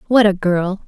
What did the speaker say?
What a girl.